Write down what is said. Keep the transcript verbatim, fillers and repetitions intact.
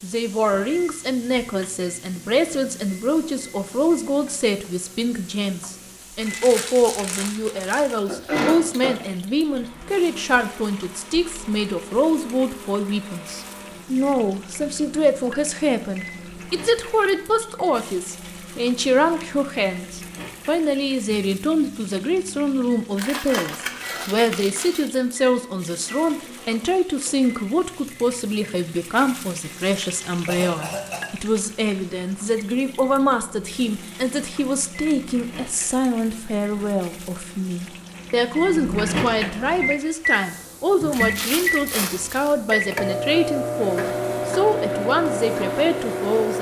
They wore rings and necklaces and bracelets and brooches of rose gold set with pink gems. And all four of the new arrivals, both men and women, carried sharp-pointed sticks made of rosewood for weapons. No, something dreadful has happened. It's that horrid post office! And she wrung her hands. Finally, they returned to the great throne room of the palace, where they seated themselves on the throne and tried to think what could possibly have become of the precious umbrella. It was evident that grief overmastered him and that he was taking a silent farewell of me. Their clothing was quite dry by this time, although much wrinkled and discolored by the penetrating fall, so at once they prepared to follow the